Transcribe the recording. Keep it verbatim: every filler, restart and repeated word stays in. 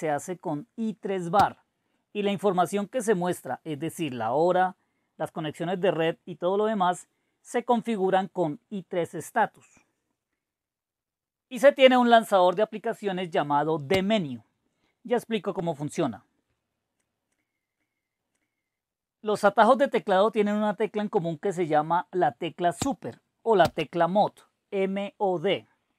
se hace con i tres bar y la información que se muestra, es decir, la hora, las conexiones de red y todo lo demás, se configuran con i tres status. Y se tiene un lanzador de aplicaciones llamado dmenu. Ya explico cómo funciona. Los atajos de teclado tienen una tecla en común que se llama la tecla super o la tecla mod, M O D.